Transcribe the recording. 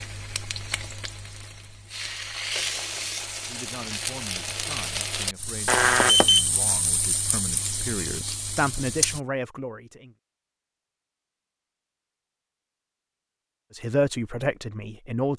He did not inform his son, being afraid of getting wrong with his permanent superiors. Stamped an additional ray of glory to England. Has hitherto protected me in all